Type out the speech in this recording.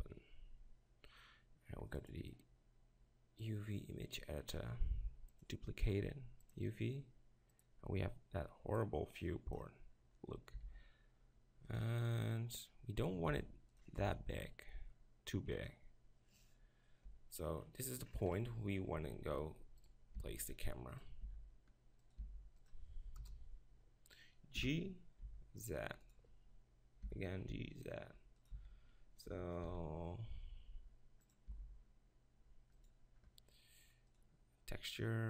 open. And we'll go to the UV image editor, duplicate it, UV, and we have that horrible viewport look. And we don't want it that big, too big. So this is the point we want to go place the camera. G, Z. Again, G, Z. So texture.